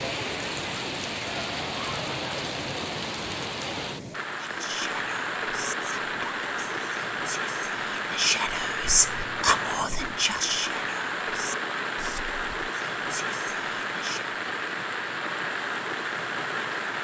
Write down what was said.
In the shadows, sometimes the things you see in the shadows are more than just shadows. Things you see in the shadows.